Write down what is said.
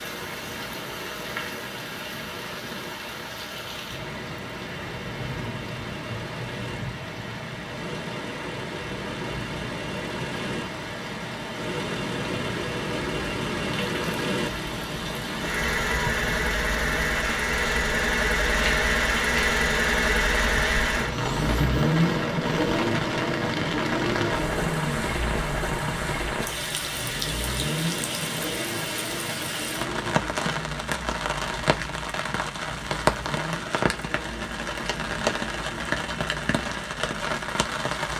(no speech)